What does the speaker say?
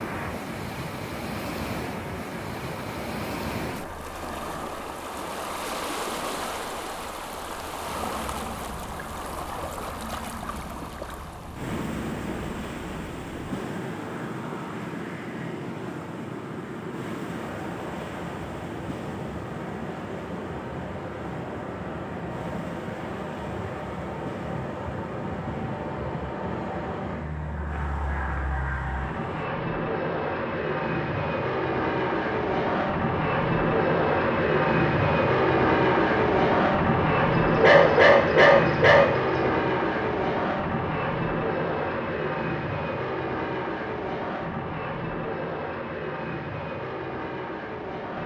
(no speech)